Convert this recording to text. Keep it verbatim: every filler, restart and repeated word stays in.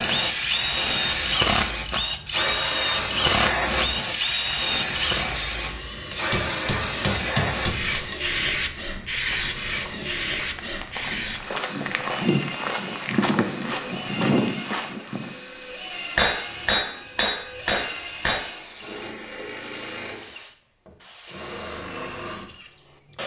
(no speech)